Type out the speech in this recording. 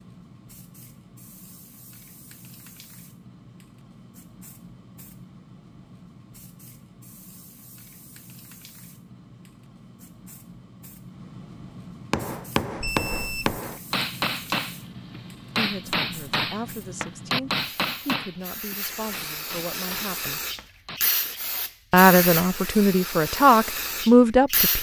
He had told her that after the 16th, he could not be responsible for what might happen. That, as an opportunity for a talk, moved up to